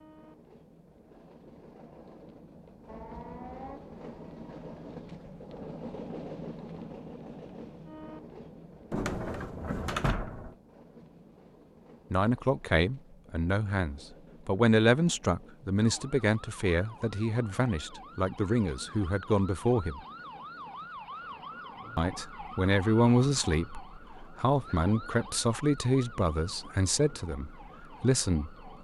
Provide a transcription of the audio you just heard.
"9 o'clock came, and no Hans. But when 11 struck, the minister began to fear that he had vanished, like the ringers who had gone before him. Night, when everyone was asleep, Halfman crept softly to his brothers and said to them, 'Listen,